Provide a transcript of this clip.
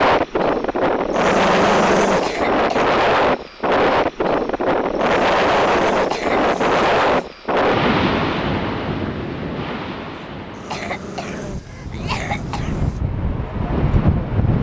(no speech)